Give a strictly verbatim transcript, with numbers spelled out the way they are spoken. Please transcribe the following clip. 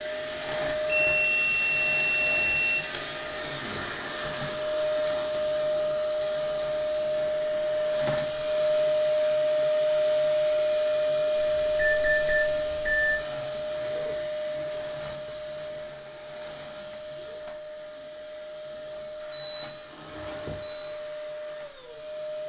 (no speech)